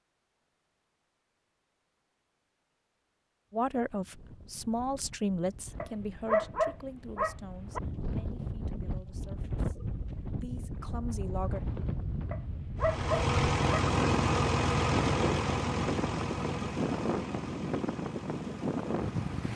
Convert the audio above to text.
Water of small streamlets can be heard trickling through the stones many feet below the surface. These clumsy logger